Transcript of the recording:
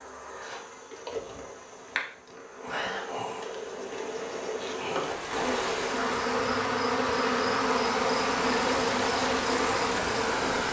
(no speech)